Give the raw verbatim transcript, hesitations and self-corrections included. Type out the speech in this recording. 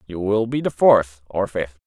You will be the fourth or fifth.